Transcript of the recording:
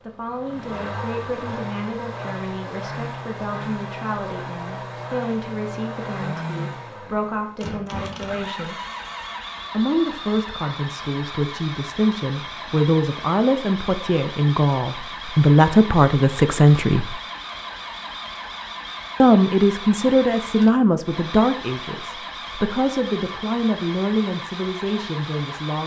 The following day, Great Britain demanded of Germany respect for Belgian neutrality and, failing to receive the guarantee, broke off diplomatic relations. Among the first conference schools to achieve distinction were those of Arles and Poitiers in Gaul in the latter part of the 6th century. Some it is considered as synonymous with the Dark Ages because of the decline of learning and civilization during this long